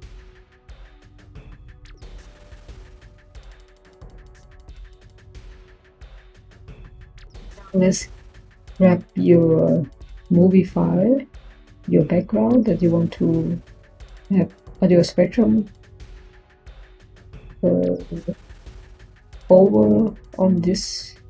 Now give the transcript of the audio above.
Let's grab your movie file, your background that you want to have audio spectrum over on this